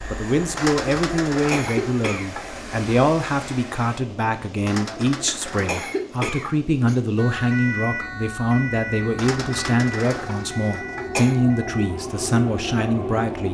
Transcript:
but the winds blow everything away regularly, and they all have to be carted back again each spring. After creeping under the low-hanging rock, they found that they were able to stand erect once more. Only in the trees, the sun was shining brightly